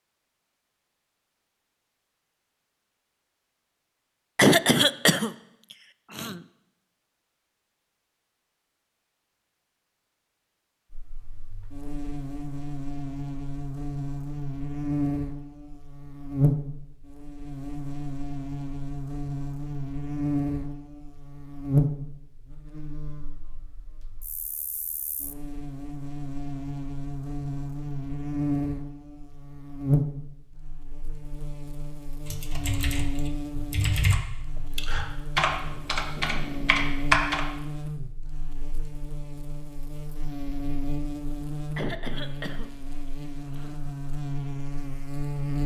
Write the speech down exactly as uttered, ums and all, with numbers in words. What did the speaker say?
(no speech)